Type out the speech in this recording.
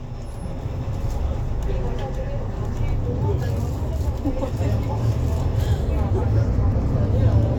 (no speech)